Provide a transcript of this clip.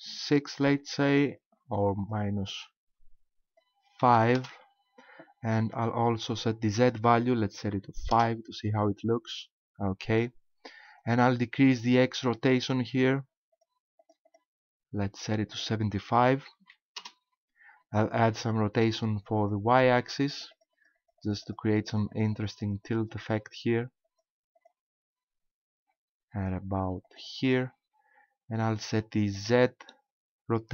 6, let's say, or minus 5, and I'll also set the Z value. Let's set it to 5 to see how it looks. Okay, and I'll decrease the X rotation here. Let's set it to 75. I'll add some rotation for the Y axis just to create some interesting tilt effect here at about here, and I'll set the Z rotation